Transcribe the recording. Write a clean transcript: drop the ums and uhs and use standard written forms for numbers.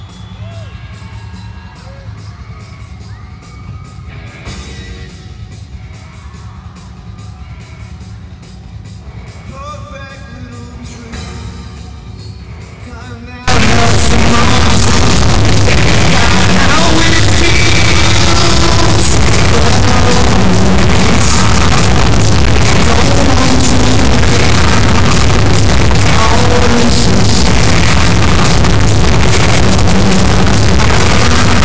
(no speech)